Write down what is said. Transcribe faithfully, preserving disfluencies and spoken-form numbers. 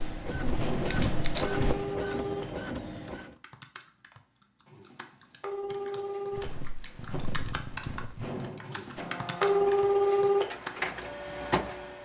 (no speech)